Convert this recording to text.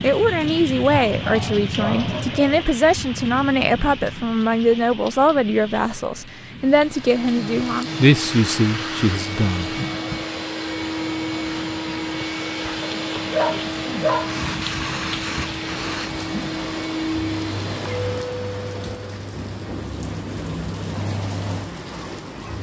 It were an easy way, Archie rejoined, to gain a possession to nominate a puppet from among the nobles already your vassals, and then to get him to do harm. This, you see, she has done.